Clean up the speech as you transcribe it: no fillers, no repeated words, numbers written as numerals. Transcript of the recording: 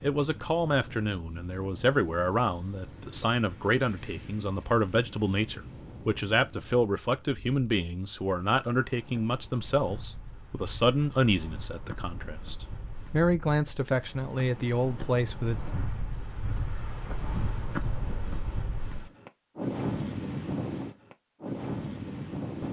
It was a calm afternoon, and there was everywhere around that sign of great undertakings on the part of vegetable nature, which is apt to fill reflective human beings who are not undertaking much themselves with a sudden uneasiness at the contrast. Mary glanced affectionately at the old place with its